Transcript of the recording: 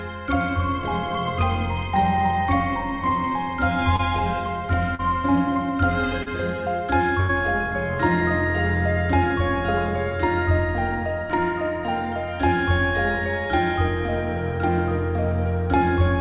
(no speech)